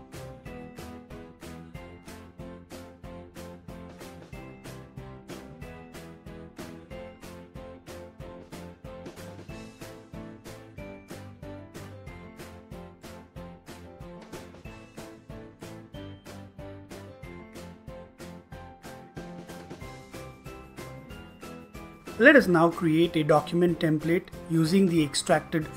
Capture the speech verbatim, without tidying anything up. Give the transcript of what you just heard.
Let us now create a document template using the extracted